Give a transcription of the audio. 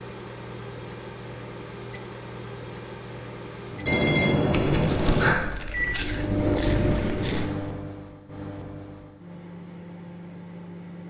(no speech)